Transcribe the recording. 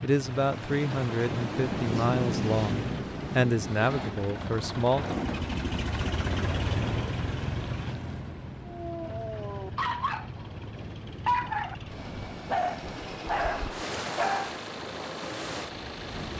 It is about 350 miles long and is navigable for small